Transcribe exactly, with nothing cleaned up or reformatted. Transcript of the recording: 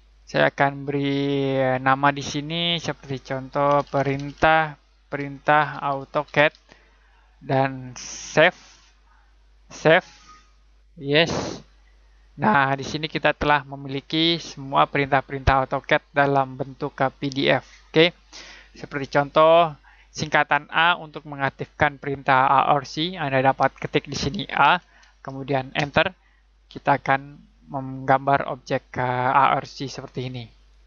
Saya akan beri nama di sini seperti contoh perintah perintah AutoCAD dan save save yes. Nah, di sini kita telah memiliki semua perintah-perintah AutoCAD dalam bentuk P D F. Oke. Seperti contoh singkatan A untuk mengaktifkan perintah A R C, Anda dapat ketik di sini A, kemudian enter. Kita akan menggambar objek A R C seperti ini.